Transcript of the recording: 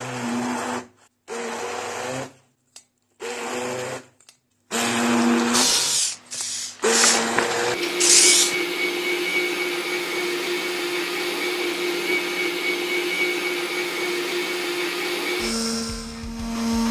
(no speech)